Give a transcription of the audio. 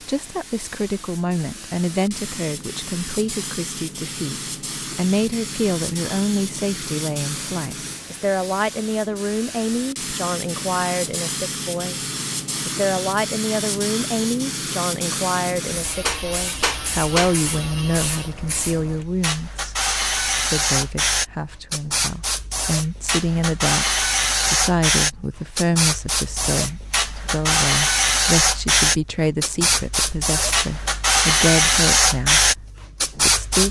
Just at this critical moment, an event occurred which completed Christie's defeat and made her feel that her only safety lay in flight. "Is there a light in the other room, Amy?" John inquired in a thick voice. "Is there a light in the other room, Amy?" John inquired in a thick voice. "How well you women know how to conceal your wounds," said David, half to himself, and, sitting in the dark, decided, with the firmness of despair, to go away, lest she should betray the secret that possessed her. The dead hurt now,